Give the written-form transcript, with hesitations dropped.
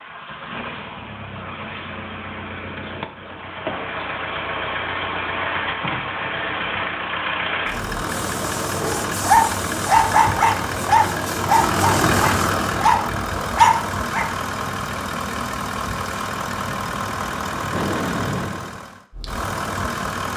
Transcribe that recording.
(no speech)